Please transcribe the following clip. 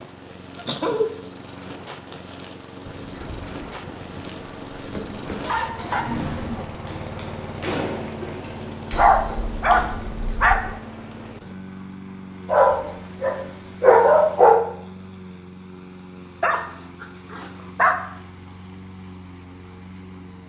(no speech)